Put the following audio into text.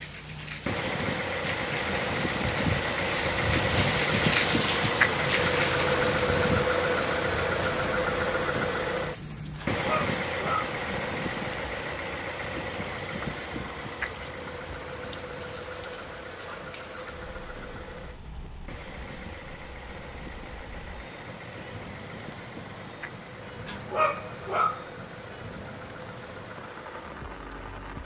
(no speech)